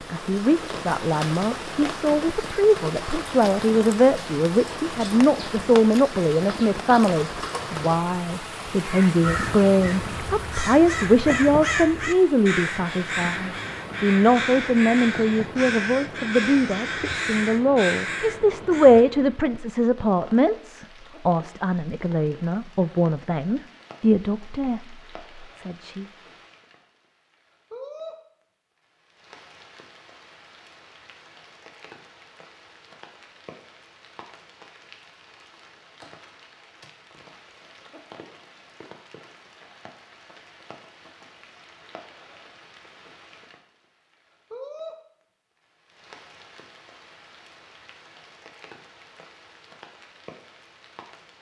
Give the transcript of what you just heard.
As he reached that landmark, he saw with approval that punctuality was a virtue of which he had not the sole monopoly in the Smith family. "Why," did Henry exclaim, "a pious wish of yours can easily be satisfied. Do not open them until you hear the voice of the Buddha teaching the law." "Is this the way to the princess's apartments?" asked Anna Mikhaïlovna of one of them. "Dear doctor," said she.